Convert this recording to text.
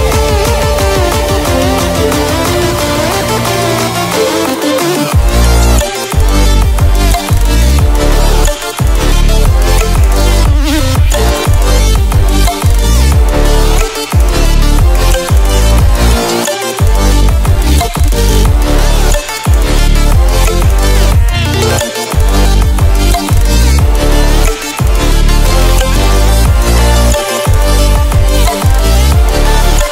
(no speech)